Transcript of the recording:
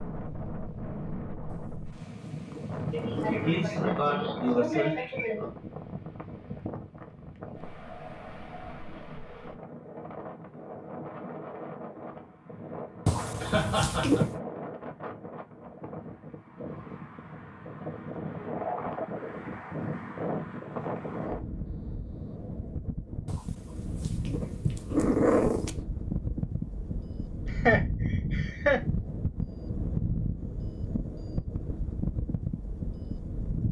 Please record yourself.